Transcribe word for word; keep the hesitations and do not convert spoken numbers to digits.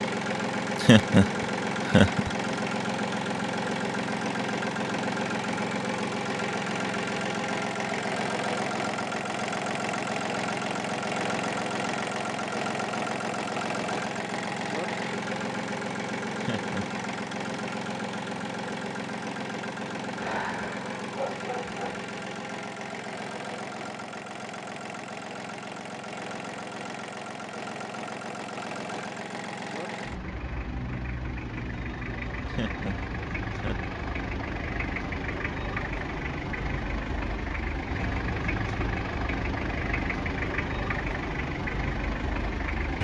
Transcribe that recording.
(no speech)